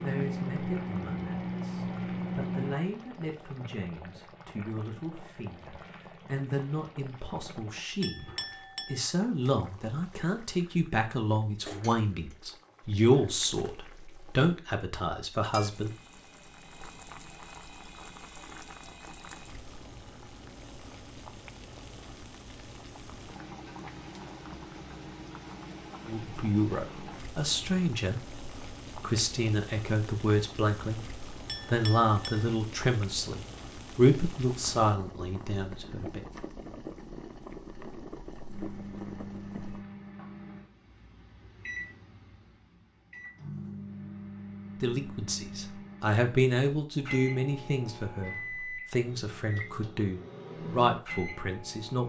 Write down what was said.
There is method in my madness, but the line led from James to your little finger, and the not impossible she, is so long that I can't take you back along its windings. Your sort don't advertise for husband. Bureau. A stranger? Christina echoed the words blankly, then laughed a little tremulously. Rupert looked silently down at her bed. Delinquencies. I have been able to do many things for her, things a friend could do. Rightful prince is not